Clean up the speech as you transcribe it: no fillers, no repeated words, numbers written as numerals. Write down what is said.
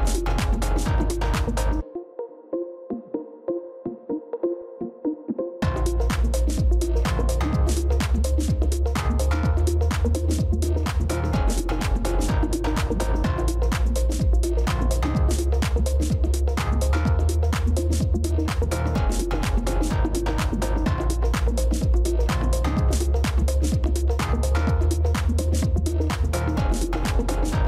(no speech)